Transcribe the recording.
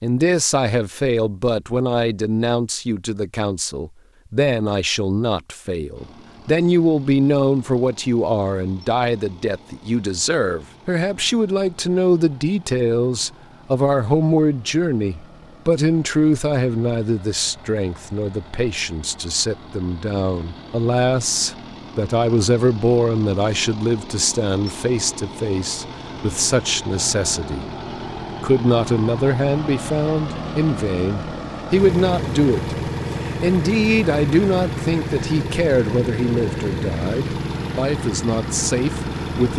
In this I have failed, but when I denounce you to the council, then I shall not fail. Then you will be known for what you are and die the death that you deserve. Perhaps you would like to know the details of our homeward journey, but in truth I have neither the strength nor the patience to set them down. Alas, that I was ever born, that I should live to stand face to face with such necessity. Could not another hand be found? In vain. He would not do it. Indeed, I do not think that he cared whether he lived or died. Life is not safe with